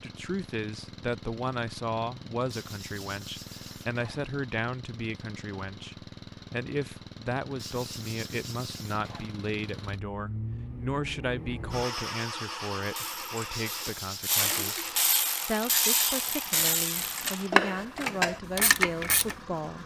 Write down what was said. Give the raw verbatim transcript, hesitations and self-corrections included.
The truth is that the one I saw was a country wench, and I set her down to be a country wench. And if that was Dulcinea, it must not be laid at my door, nor should I be called to answer for it, or take the consequences. Felt this particularly when he began to write about Yale football.